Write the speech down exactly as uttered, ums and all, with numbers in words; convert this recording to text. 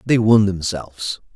they wound themselves.